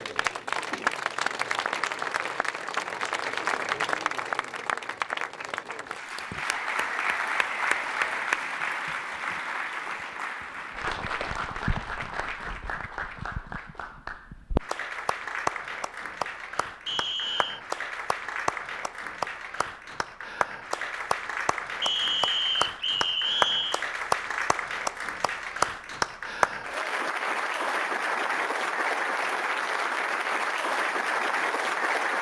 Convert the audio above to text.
(no speech)